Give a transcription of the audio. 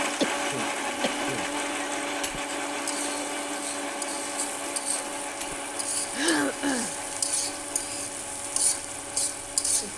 (no speech)